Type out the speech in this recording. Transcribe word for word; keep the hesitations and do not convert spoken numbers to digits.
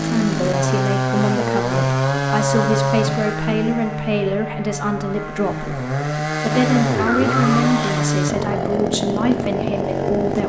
sustainability label on the cover. I saw his face grow paler and paler and his underlip drop. But then in flurried remembrances that I brought to life in him in all their